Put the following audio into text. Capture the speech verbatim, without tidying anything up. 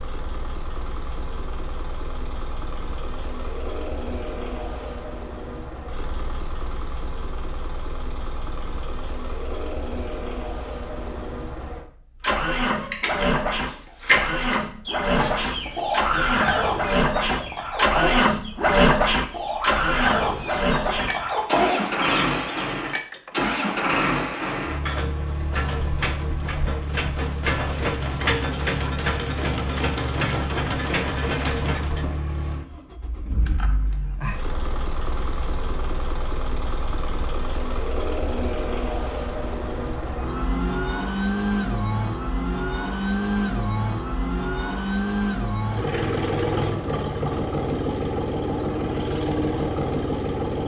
(no speech)